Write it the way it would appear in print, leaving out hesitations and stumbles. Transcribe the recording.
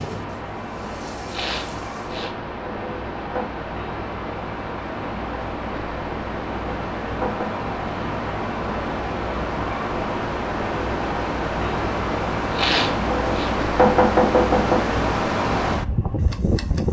(no speech)